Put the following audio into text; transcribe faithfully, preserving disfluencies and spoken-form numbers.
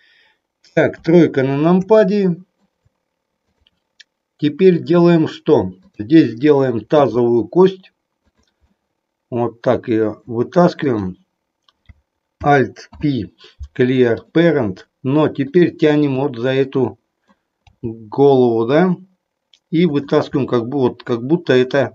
Так, тройка на нампаде. Теперь делаем что? Здесь делаем тазовую кость. Вот так ее вытаскиваем. Alt-P, Clear Parent. Но теперь тянем вот за эту голову, да? И вытаскиваем, как будто, как будто это